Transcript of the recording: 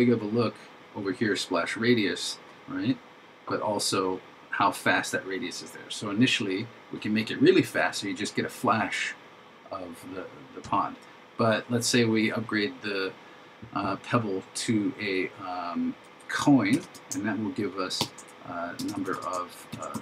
big of a look over here, splash radius, right? But also how fast that radius is there. So initially, we can make it really fast, so you just get a flash of the pond. But let's say we upgrade the pebble to a coin, and that will give us a number of